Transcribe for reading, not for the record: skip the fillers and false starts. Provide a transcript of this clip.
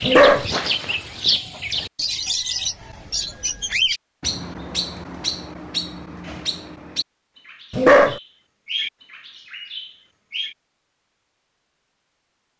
(no speech)